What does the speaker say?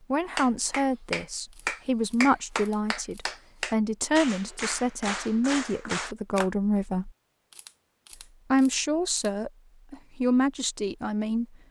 When Hans heard this, he was much delighted, and determined to set out immediately for the Golden River. "I am sure, sir, your Majesty, I mean,"